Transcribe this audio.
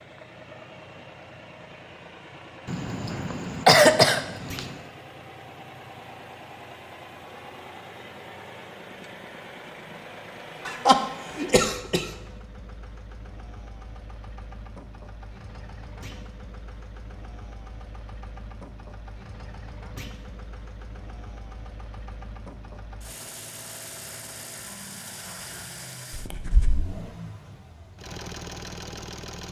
(no speech)